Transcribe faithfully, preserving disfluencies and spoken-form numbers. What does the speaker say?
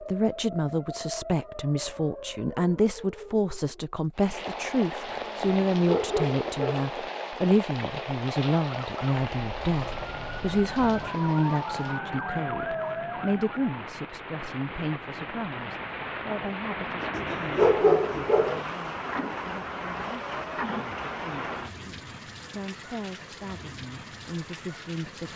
The wretched mother would suspect a misfortune, and this would force us to confess the truth sooner than we ought to tell it to her. Olivia, who was alarmed at the idea of death, but whose heart remained absolutely cold, made a grimace expressing painful surprise, while by habit a suspicion of downstairs, staggering in persisting fit